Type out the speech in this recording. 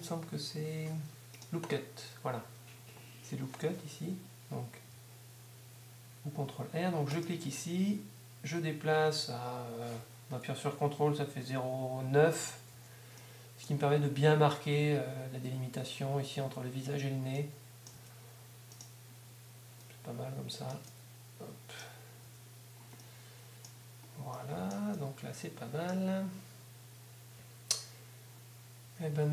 Il me semble que c'est Loop Cut, voilà. C'est Loop Cut ici, donc ou CTRL R, donc je clique ici, je déplace à, on appuie sur CTRL, ça fait 0,9, ce qui me permet de bien marquer la délimitation ici entre le visage et le nez. C'est pas mal comme ça. Hop. Voilà, donc là c'est pas mal. Et ben